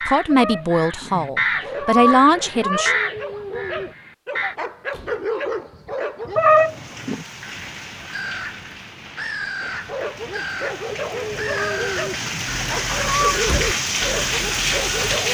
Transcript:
Cod may be boiled whole, but a large head and